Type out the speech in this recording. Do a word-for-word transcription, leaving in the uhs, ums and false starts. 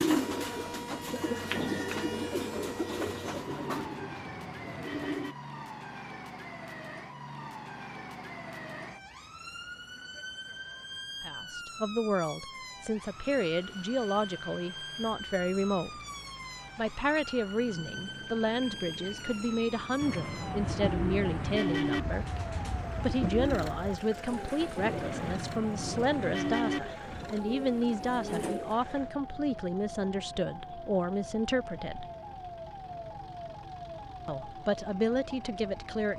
Of the world, since a period geologically not very remote. By parity of reasoning, the land bridges could be made a hundred instead of merely ten in number, but he generalized with complete recklessness from the slenderest data, and even these data he often completely misunderstood or misinterpreted. Oh, but ability to give it clear